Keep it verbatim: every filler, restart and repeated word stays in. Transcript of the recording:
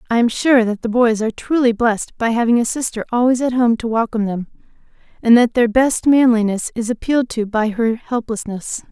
I am sure that the boys are truly blessed by having a sister always at home to welcome them, and that their best manliness is appealed to by her helplessness.